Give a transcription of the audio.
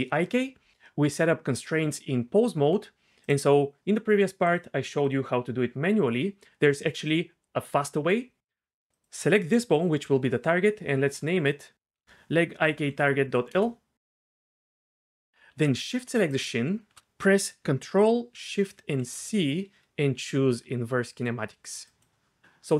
the IK, we set up constraints in pose mode. And so in the previous part, I showed you how to do it manually. There's actually a faster way. Select this bone, which will be the target, and let's name it leg IK target.L. Then shift select the shin, press Ctrl, Shift and C, and choose inverse kinematics. So